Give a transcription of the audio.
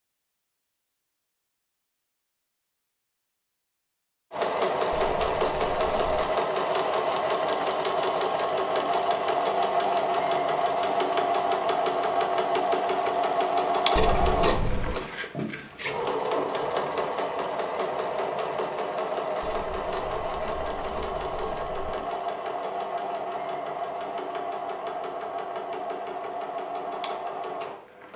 (no speech)